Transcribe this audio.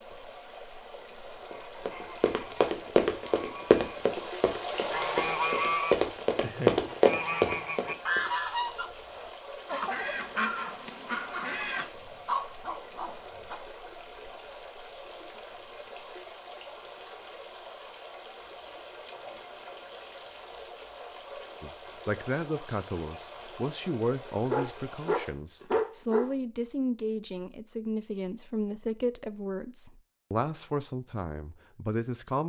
Like that of Catullus, was she worth all these precautions? Slowly disengaging its significance from the thicket of words. Lasts for some time, but it is common